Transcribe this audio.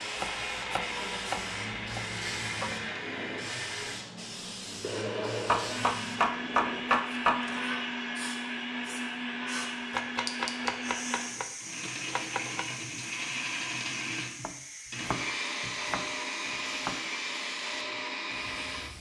(no speech)